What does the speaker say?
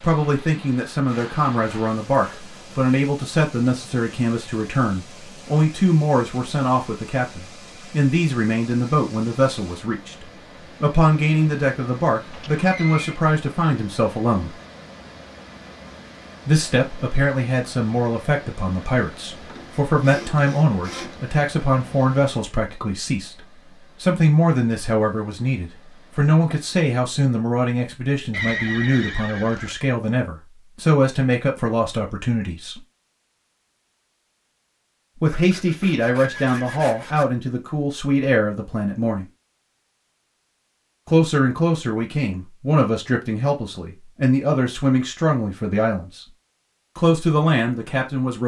probably thinking that some of their comrades were on the bark, but unable to set the necessary canvas to return. Only 2 Moors were sent off with the captain, and these remained in the boat when the vessel was reached. Upon gaining the deck of the bark, the captain was surprised to find himself alone. This step apparently had some moral effect upon the pirates, for from that time onwards, attacks upon foreign vessels practically ceased. Something more than this, however, was needed, for no one could say how soon the marauding expeditions might be renewed upon a larger scale than ever, so as to make up for lost opportunities. With hasty feet I rushed down the hall, out into the cool, sweet air of the planet morning. Closer and closer we came, one of us drifting helplessly, and the other swimming strongly for the islands. Close to the land, the captain was